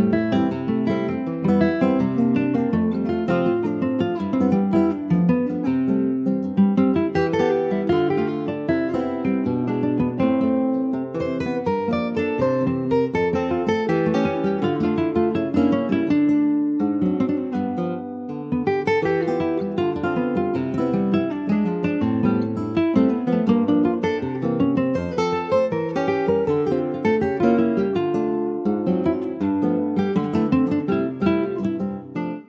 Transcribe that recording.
(no speech)